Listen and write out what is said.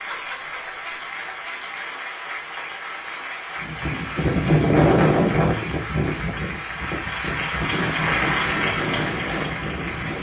(no speech)